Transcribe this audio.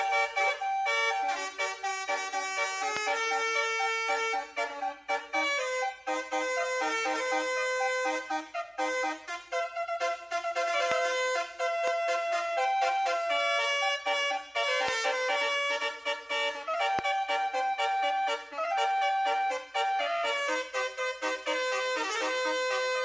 (no speech)